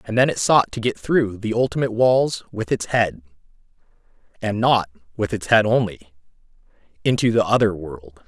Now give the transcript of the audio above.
and then it sought to get through the ultimate walls with its head, and not with its head only, into the other world.